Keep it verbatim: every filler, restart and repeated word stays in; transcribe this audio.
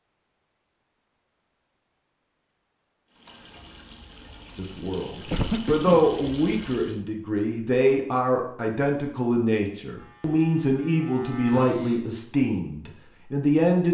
This world. For though weaker in degree, they are identical in nature. It means an evil to be lightly esteemed. In the end,